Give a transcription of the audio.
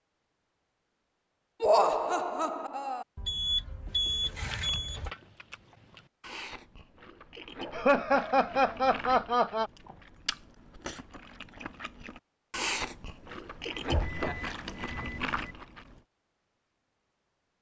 (no speech)